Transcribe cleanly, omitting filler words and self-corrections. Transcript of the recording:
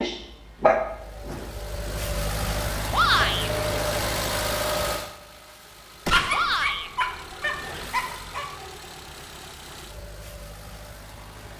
(no speech)